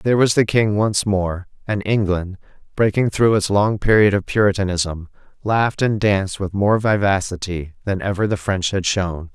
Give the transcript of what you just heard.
There was the king once more, and England, breaking through its long period of Puritanism, laughed and danced with more vivacity than ever the French had shown.